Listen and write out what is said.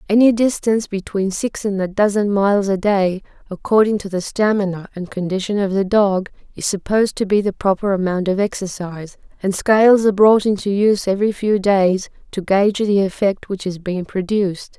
any distance between 6 and a dozen miles a day, according to the stamina and condition of the dog, is supposed to be the proper amount of exercise, and scales are brought into use every few days to gauge the effect which is being produced.